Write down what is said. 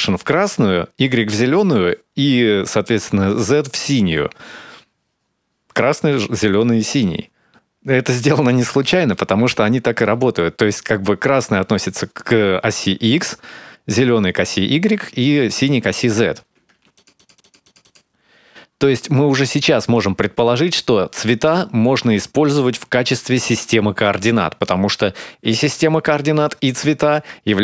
в красную, Y в зеленую и, соответственно, Z в синюю. Красный, зеленый и синий. Это сделано не случайно, потому что они так и работают. То есть, как бы красный относится к оси X, зеленый к оси Y и синий к оси Z. То есть мы уже сейчас можем предположить, что цвета можно использовать в качестве системы координат, потому что и система координат, и цвета являются